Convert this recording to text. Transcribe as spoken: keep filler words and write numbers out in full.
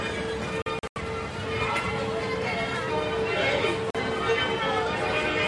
(no speech)